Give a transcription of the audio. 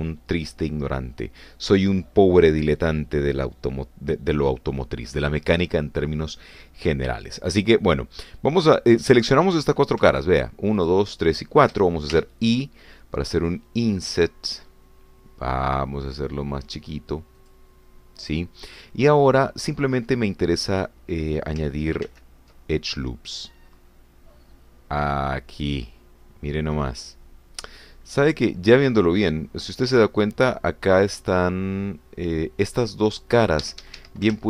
un triste ignorante, soy un pobre diletante de lo automotriz, de la mecánica en términos generales. Así que, bueno, vamos a seleccionamos estas 4 caras, vea, 1, 2, 3 y 4, vamos a hacer I para hacer un inset, vamos a hacerlo más chiquito, ¿sí? Y ahora simplemente me interesa añadir edge loops, aquí, miren nomás. Sabe que ya viéndolo bien, si usted se da cuenta, acá están estas 2 caras bien